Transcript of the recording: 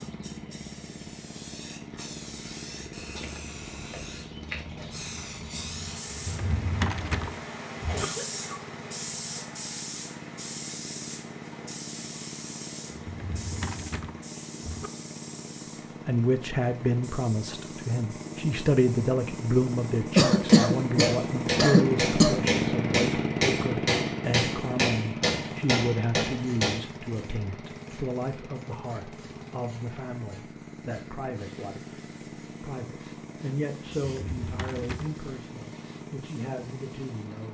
and which had been promised to him. She studied the delicate bloom of their cheeks and wondered what mysterious touches of white ochre and carmine she would have to use to obtain it. For the life of the heart of the family, that private life, private, and yet so entirely impersonal, which he had hitherto known.